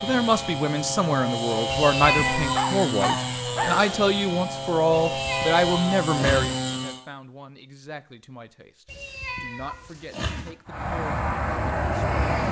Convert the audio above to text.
There must be women somewhere in the world who are neither pink nor white, and I tell you once for all that I will never marry until I have found one exactly to my taste. Do not forget to take the care of